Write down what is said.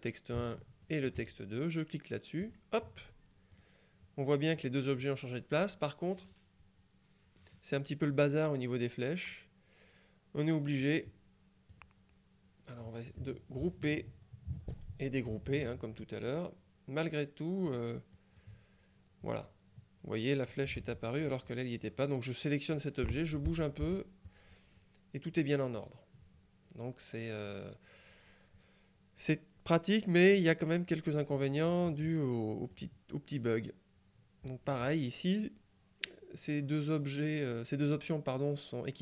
texte 1 et le texte 2, je clique là-dessus, hop, on voit bien que les deux objets ont changé de place. Par contre, c'est un petit peu le bazar au niveau des flèches. On est obligé, alors on va de grouper et dégrouper, hein, comme tout à l'heure. Malgré tout, voilà, vous voyez, la flèche est apparue alors qu'elle n'y était pas. Donc je sélectionne cet objet, je bouge un peu et tout est bien en ordre. Donc c'est pratique, mais il y a quand même quelques inconvénients dus aux petits bugs. Donc pareil, ici, ces deux options sont équipées